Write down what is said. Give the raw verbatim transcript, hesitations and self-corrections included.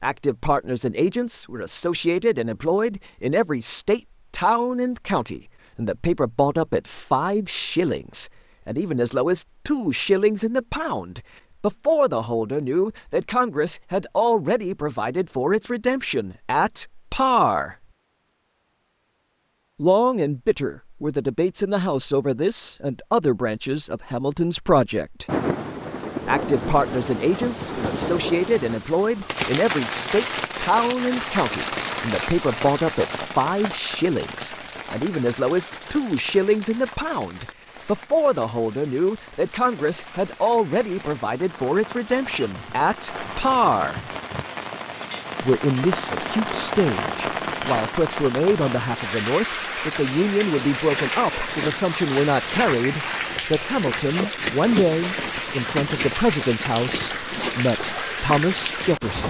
Active partners and agents were associated and employed in every state, town, and county, and the paper bought up at five shillings, and even as low as two shillings in the pound, before the holder knew that Congress had already provided for its redemption at par. Long and bitter were the debates in the House over this and other branches of Hamilton's project. Active partners and agents were associated and employed in every state, town, and county, and the paper bought up at five shillings, and even as low as two shillings in the pound, before the holder knew that Congress had already provided for its redemption at par. We're in this acute stage, while threats were made on behalf of the North that the Union would be broken up if assumption were not carried, that Hamilton, one day, in front of the President's house, met Thomas Jefferson.